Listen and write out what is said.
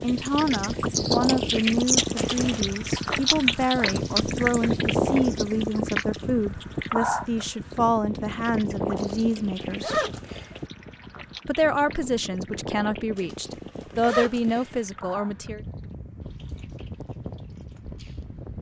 In Tana, one of the new Hebrides, people bury or throw into the sea the leavings of their food, lest these should fall into the hands of the disease makers. But there are positions which cannot be reached, though there be no physical or material